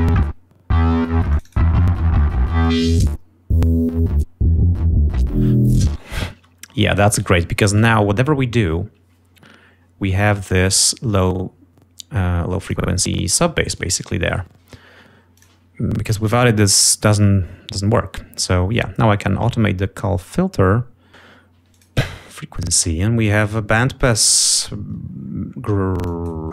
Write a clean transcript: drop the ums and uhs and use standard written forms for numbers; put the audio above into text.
Yeah, that's great, because now whatever we do, we have this low frequency sub bass basically there. Because without it, this doesn't work. So yeah, now I can automate the call filter frequency, and we have a bandpass